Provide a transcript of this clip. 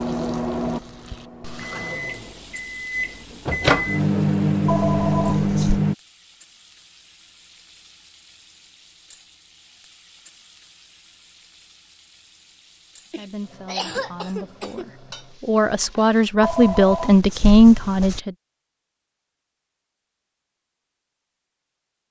Had been felled the autumn before, or a squatter's roughly built and decaying cottage had